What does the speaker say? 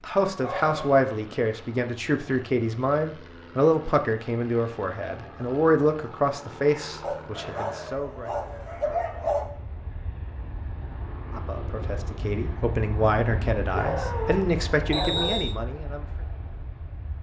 A host of housewifely cares began to troop through Katie's mind, and a little pucker came into her forehead, and a worried look across the face which had been so bright. "Papa," protested Katie, opening wide her candid eyes, "I didn't expect you to give me any money, and I'm afraid..."